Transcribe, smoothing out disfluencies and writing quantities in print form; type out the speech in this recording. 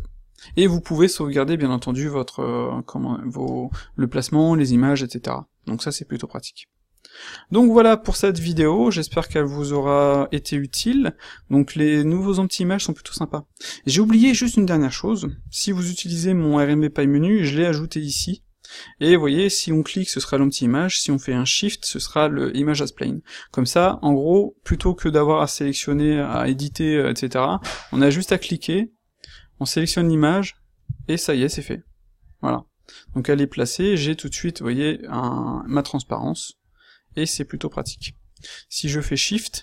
Et vous pouvez sauvegarder bien entendu le placement, les images, etc. Donc ça c'est plutôt pratique. Donc voilà pour cette vidéo, j'espère qu'elle vous aura été utile. Donc les nouveaux anti-images sont plutôt sympas. J'ai oublié juste une dernière chose, si vous utilisez mon RMB PyMenu, je l'ai ajouté ici. Et vous voyez, si on clique, ce sera l'anti-image, si on fait un shift, ce sera le image as plane. Comme ça, en gros, plutôt que d'avoir à sélectionner, à éditer, etc., on a juste à cliquer, on sélectionne l'image, et ça y est, c'est fait. Voilà. Donc elle est placée, j'ai tout de suite, vous voyez, ma transparence, et c'est plutôt pratique. Si je fais shift,